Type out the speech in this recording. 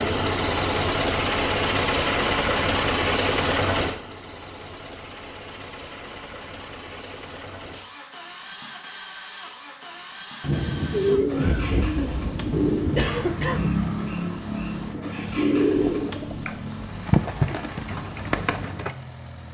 (no speech)